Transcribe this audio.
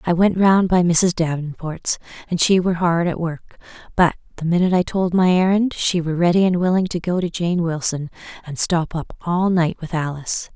I went round by Mrs. Davenport's, and she were hard at work, but the minute I told my errand, she were ready and willing to go to Jane Wilson and stop up all night with Alice.